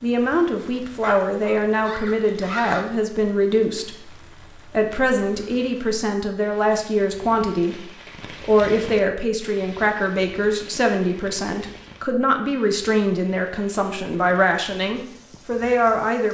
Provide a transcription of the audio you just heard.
The amount of wheat flour they are now permitted to have has been reduced. At present 80% of their last year's quantity, or if they are pastry and cracker bakers, 70%, could not be restrained in their consumption by rationing, for they are either